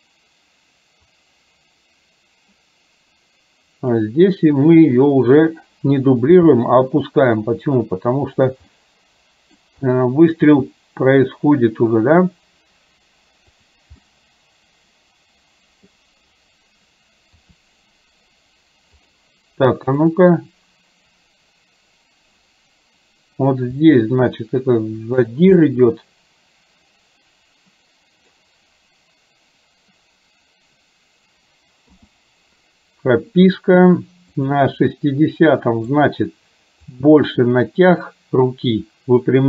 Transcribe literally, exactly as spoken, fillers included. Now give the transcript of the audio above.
А здесь мы ее уже не дублируем, а опускаем. Почему? Потому что выстрел происходит уже, да? Так, а ну-ка. Вот здесь, значит, это задир идет. Прописка на шестидесятом, значит, больше натяг руки, выпрямление.